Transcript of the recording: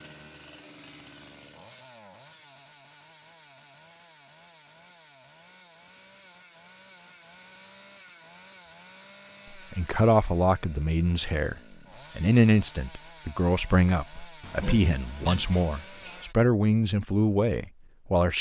and cut off a lock of the maiden's hair, and in an instant the girl sprang up, a peahen once more, spread her wings and flew away, while her